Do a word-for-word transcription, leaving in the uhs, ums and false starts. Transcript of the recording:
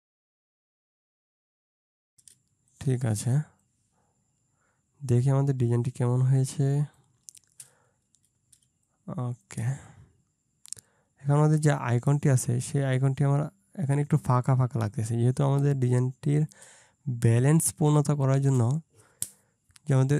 ঠিক আছে, দেখি আমাদের ডিজাইনটি কেমন হয়েছে। ওকে, এখন আমাদের যে আইকনটি আছে সেই আইকনটি আমার এখানে একটু ফাঁকা ফাঁকা লাগতেছে, যেহেতু আমাদের ডিজাইনটির ব্যালেন্স পূর্ণতা করার জন্য যে আমাদের